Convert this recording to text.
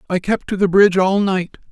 I kept to the bridge all night,